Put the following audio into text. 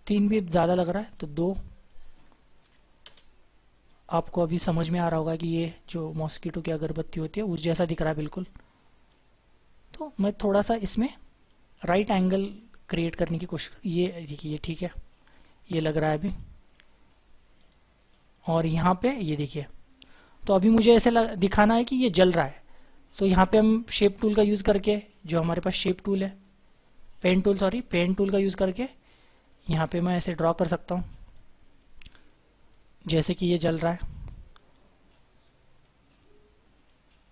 3 भी ज़्यादा लग रहा है तो 2। आपको अभी समझ में आ रहा होगा कि ये जो मॉस्किटो की अगरबत्ती होती है उस जैसा दिख रहा है बिल्कुल। तो मैं थोड़ा सा इसमें राइट एंगल क्रिएट करने की कोशिश, ये देखिए ठीक है, ये लग रहा है अभी। और यहाँ पे ये देखिए, तो अभी मुझे ऐसे दिखाना है कि ये जल रहा है। तो यहाँ पे हम शेप टूल का यूज़ करके, जो हमारे पास शेप टूल है, पेन टूल का यूज़ करके यहाँ पे मैं ऐसे ड्रॉ कर सकता हूँ जैसे कि ये जल रहा है।